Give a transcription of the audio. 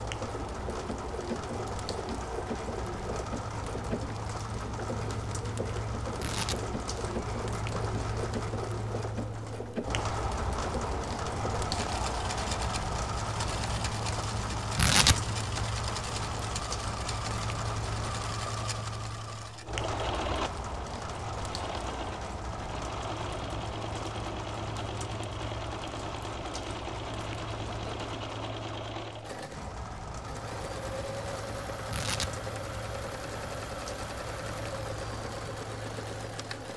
(no speech)